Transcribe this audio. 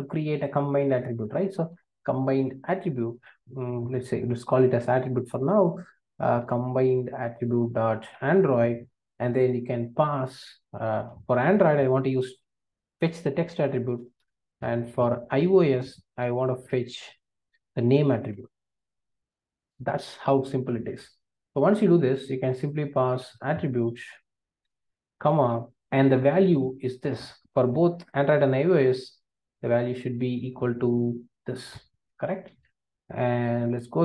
create a combined attribute, right? So combined attribute, let's call it as attribute for now, combined attribute dot Android, and then you can pass for Android, I want to use fetch the text attribute, and for iOS, I want to fetch the name attribute. That's how simple it is. So once you do this, you can simply pass attribute, comma, and the value is this. For both Android and iOS, the value should be equal to this, correct? And let's go